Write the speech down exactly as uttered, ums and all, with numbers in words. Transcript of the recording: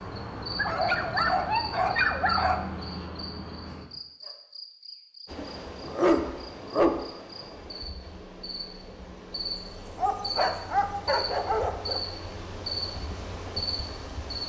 (no speech)